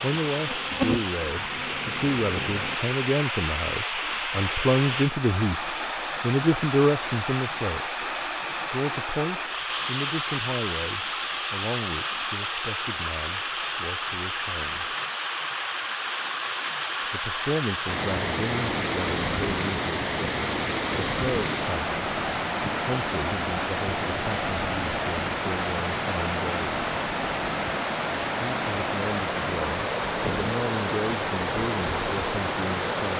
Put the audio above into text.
When the west grew red, the two relatives came again from the house and plunged into the heath in a different direction from the first, towards a point in the distant highway along which the expected man was to return. The performance was that of bringing together building into a step the first time the country had been covered with the pattern used for a long time day. These had known the ground, but were not engaged in building it for a country in itself.